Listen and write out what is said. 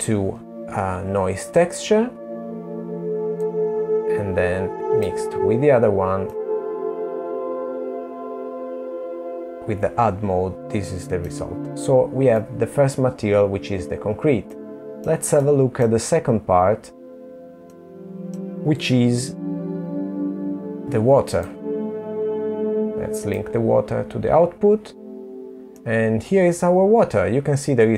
to noise texture, and then mixed with the other one with the add mode. This is the result. So we have the first material, which is the concrete. Let's have a look at the second part, which is the water. Let's link the water to the output, and here is our water. You can see there